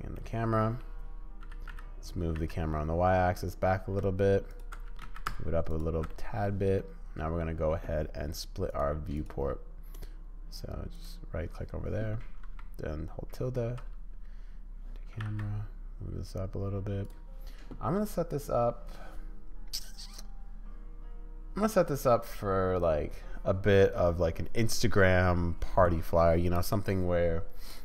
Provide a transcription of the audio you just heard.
in the camera. Let's move the camera on the y-axis back a little bit, move it up a little tad bit. Now we're going to go ahead and split our viewport. So just right click over there, then hold tilde, the camera, move this up a little bit. I'm going to set this up. I'm going to set this up for like a bit of like an Instagram party flyer, you know, something where